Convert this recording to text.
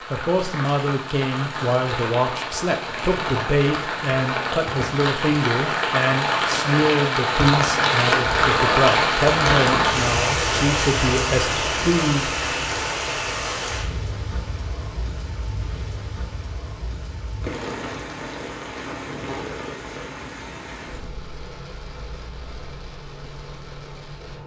The host mother came while the watch slept, took the bait and cut his little finger and smeared the queen's mouth with the blood, telling her now she should be as free